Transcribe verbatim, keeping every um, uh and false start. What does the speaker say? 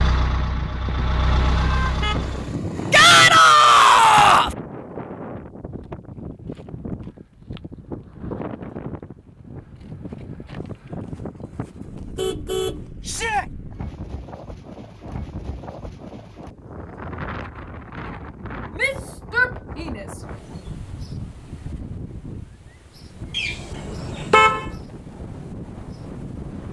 Get off! Shit! Mister Penis.